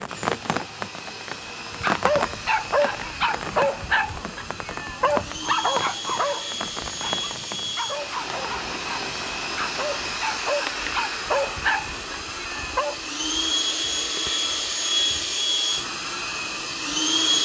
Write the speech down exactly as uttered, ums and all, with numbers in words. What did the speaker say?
(no speech)